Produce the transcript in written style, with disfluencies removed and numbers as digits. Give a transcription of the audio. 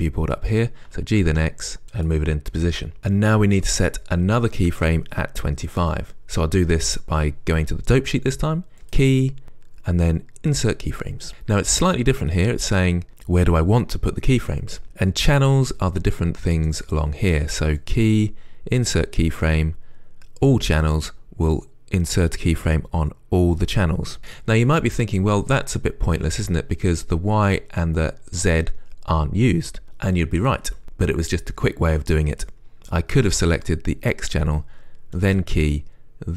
viewport up here, so G then X, and move it into position. And now we need to set another keyframe at 25. So I'll do this by going to the dope sheet this time, key, and then insert keyframes. Now it's slightly different here. It's saying, where do I want to put the keyframes? And channels are the different things along here. So key, insert keyframe, all channels will insert a keyframe on all the channels. Now you might be thinking, well, that's a bit pointless, isn't it? Because the Y and the Z aren't used. And you'd be right, but it was just a quick way of doing it. I could have selected the X channel, then key,